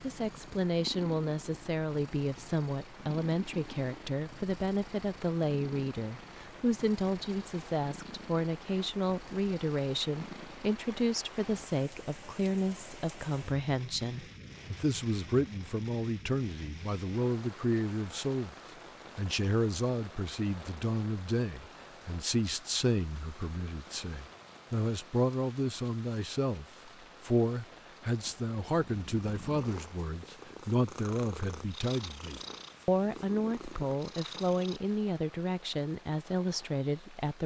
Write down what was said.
This explanation will necessarily be of somewhat elementary character for the benefit of the lay reader, whose indulgence is asked for an occasional reiteration introduced for the sake of clearness of comprehension. But this was written from all eternity by the will of the Creator of souls, and Scheherazade perceived the dawn of day, and ceased saying her permitted say. Thou hast brought all this on thyself, for, hadst thou hearkened to thy father's words, naught thereof had betided thee. Or a north pole if flowing in the other direction, as illustrated at the